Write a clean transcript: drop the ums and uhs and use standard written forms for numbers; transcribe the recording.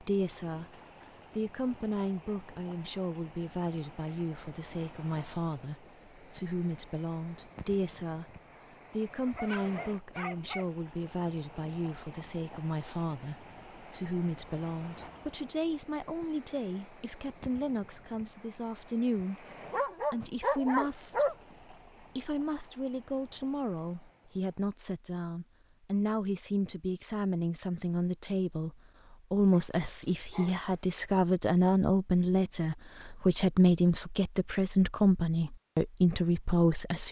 Dear Sir, the accompanying book I am sure will be valued by you for the sake of my father, to whom it belonged. Dear Sir, the accompanying book I am sure will be valued by you for the sake of my father, to whom it belonged. But today is my only day if Captain Lennox comes this afternoon, and if I must really go tomorrow. He had not sat down, and now he seemed to be examining something on the table, almost as if he had discovered an unopened letter which had made him forget the present company into repose as